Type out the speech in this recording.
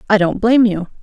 I don't blame you.